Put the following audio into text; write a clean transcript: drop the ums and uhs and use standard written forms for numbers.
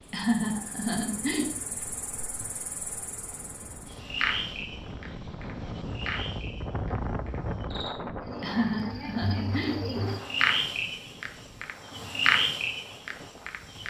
(no speech)